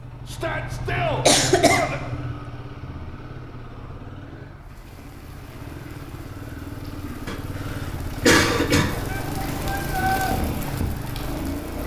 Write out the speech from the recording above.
Stand still!